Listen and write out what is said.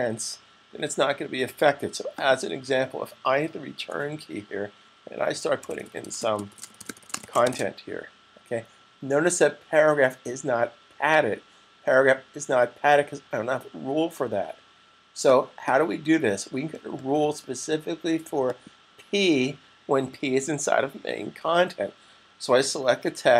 hence, then it's not going to be affected. So as an example, if I hit the return key here and I start putting in some content here, okay, notice that paragraph is not padded. Paragraph is not padded because I don't have a rule for that. So how do we do this? We can get a rule specifically for P when P is inside of main content. So I select the text.